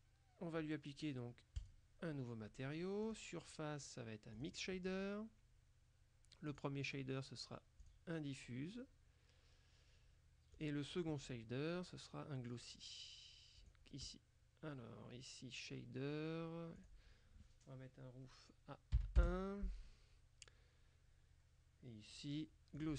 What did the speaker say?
On va lui appliquer donc un nouveau matériau. Surface, ça va être un mix shader. Le premier shader, ce sera un diffuse. Et le second shader, ce sera un glossy. Ici. Alors, ici, shader. On va mettre un roof à 1. Et ici, glossy.